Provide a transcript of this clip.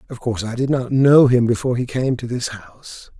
Of course, I did not know him before he came to this house.